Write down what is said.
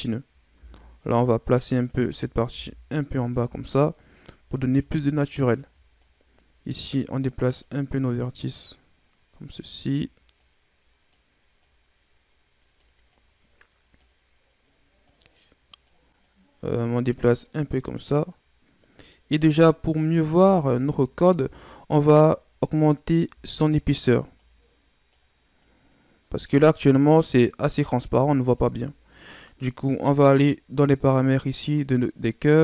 nœud. Là, on va placer un peu cette partie un peu en bas comme ça pour donner plus de naturel. Ici, on déplace un peu nos vertices comme ceci. On déplace un peu comme ça. Et déjà, pour mieux voir notre code, on va augmenter son épaisseur. Parce que là, actuellement, c'est assez transparent, on ne voit pas bien. Du coup, on va aller dans les paramètres ici des curves.